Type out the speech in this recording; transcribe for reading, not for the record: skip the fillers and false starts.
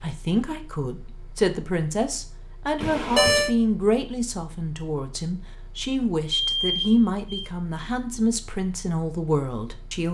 "I think I could," said the princess, and her heart being greatly softened towards him, she wished that he might become the handsomest prince in all the world. She